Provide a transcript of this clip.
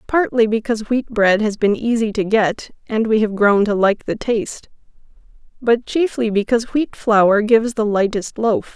partly because wheat bread has been easy to get and we have grown to like the taste, but chiefly because wheat flour gives the lightest loaf.